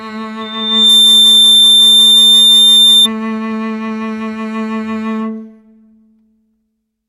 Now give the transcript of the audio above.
(no speech)